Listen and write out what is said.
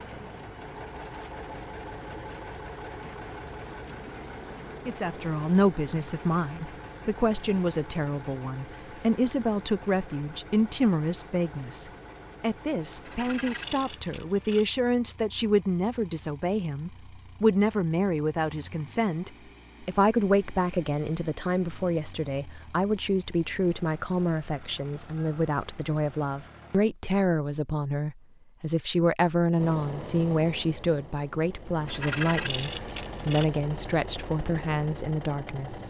It's, after all, no business of mine. The question was a terrible one, and Isabel took refuge in timorous vagueness. At this, Pansy stopped her with the assurance that she would never disobey him, would never marry without his consent. If I could wake back again into the time before yesterday, I would choose to be true to my calmer affections and live without the joy of love. Great terror was upon her, as if she were ever and anon seeing where she stood by great flashes of lightning, and then again stretched forth her hands in the darkness.